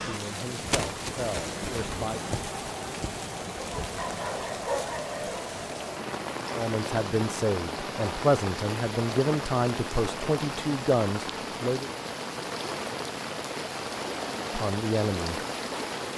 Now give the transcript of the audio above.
and himself fell with Michael. Romans had been saved, and Pleasanton had been given time to post 22 guns loaded upon the enemy.